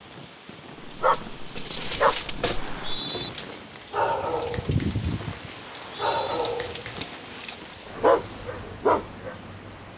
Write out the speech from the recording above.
(no speech)